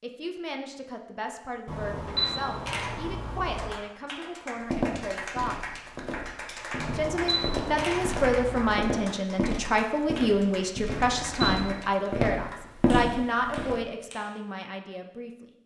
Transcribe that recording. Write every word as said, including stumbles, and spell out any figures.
If you've managed to cut the best part of the burger for yourself, eat it quietly in a comfortable corner and prepare the thought. Gentlemen, nothing is further from my intention than to trifle with you and waste your precious time with idle paradox, but I cannot avoid expounding my idea briefly.